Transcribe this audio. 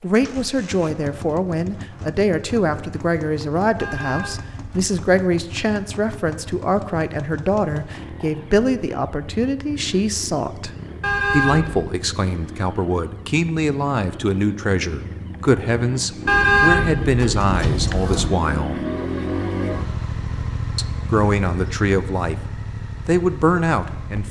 Great was her joy, therefore, when, a day or two after the Gregorys arrived at the house, Mrs. Gregory's chance reference to Arkwright and her daughter gave Billy the opportunity she sought. "Delightful!" exclaimed Cowperwood, keenly alive to a new treasure. Good heavens, where had been his eyes all this while? Growing on the tree of life. They would burn out and